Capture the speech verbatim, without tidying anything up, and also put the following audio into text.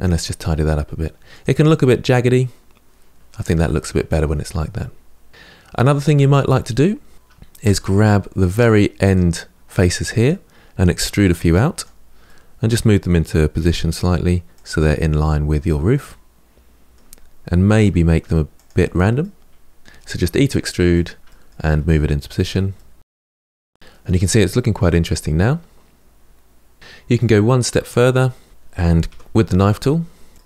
And let's just tidy that up a bit. It can look a bit jaggedy. I think that looks a bit better when it's like that. Another thing you might like to do is grab the very end faces here and extrude a few out and just move them into position slightly so they're in line with your roof, and maybe make them a bit random. So just E to extrude and move it into position, and you can see it's looking quite interesting now. You can go one step further and with the knife tool